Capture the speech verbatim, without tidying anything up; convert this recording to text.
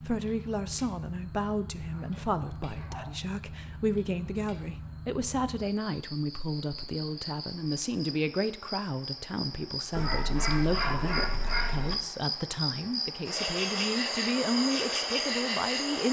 Frederic Larsan and I bowed to him, and followed by Daddy Jacques, we regained the gallery. It was Saturday night when we pulled up at the old tavern, and there seemed to be a great crowd of town people celebrating some local event, because, at the time, the case appeared to me to be only explicable by the